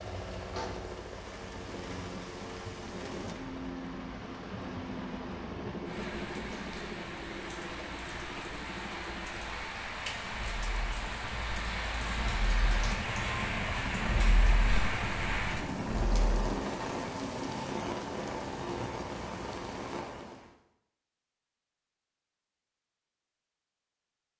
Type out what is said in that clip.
(no speech)